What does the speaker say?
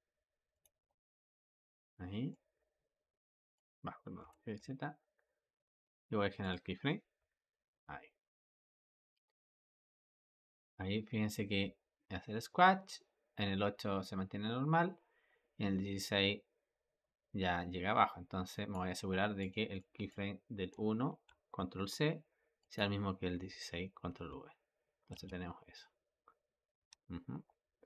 ahí. Bajo el modo Z. Y voy a generar el keyframe. Ahí. Ahí fíjense que hace el scratch. En el 8 se mantiene normal. Y en el 16 ya llega abajo. Entonces me voy a asegurar de que el keyframe del 1, control C, sea el mismo que el 16, control V. Entonces tenemos eso.